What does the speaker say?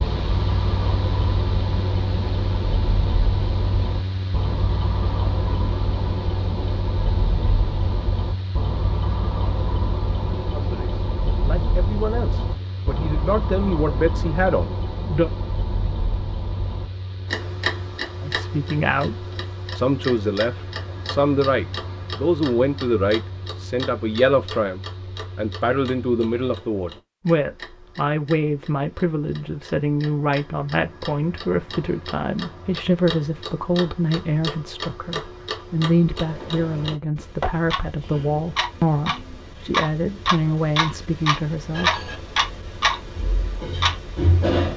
Like everyone else. But he did not tell me what bets he had on. Speaking out. Some chose the left, some the right. Those who went to the right sent up a yell of triumph and paddled into the middle of the ward. Well, I waived my privilege of setting you right on that point for a fitter time. She shivered as if the cold night air had struck her, and leaned back wearily against the parapet of the wall. Nora, she added, turning away and speaking to herself.